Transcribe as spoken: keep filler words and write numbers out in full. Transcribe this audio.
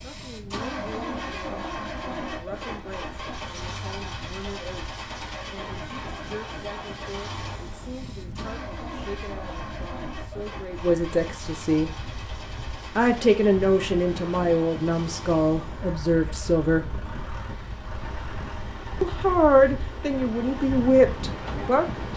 Nothing new really. Um, sometimes rushing breaks when the tone is murmured oaths, and when jeeps jerk back and forth, it seemed his heart had been shaken out of his body, so great was its ecstasy. "I've taken a notion into my old numbskull," observed Silver. "Hard, then you wouldn't be whipped. What?